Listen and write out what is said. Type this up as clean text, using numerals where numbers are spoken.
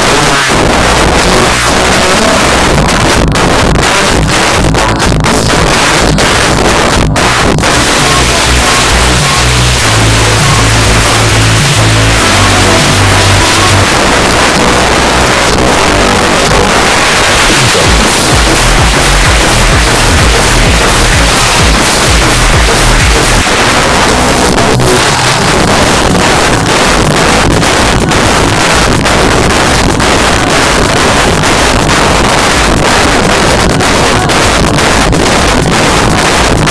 (no speech)